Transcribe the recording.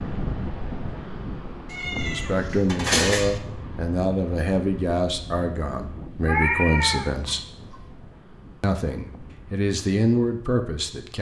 The spectrum of oil and that of a heavy gas argon may be coincidence. Nothing. It is the inward purpose that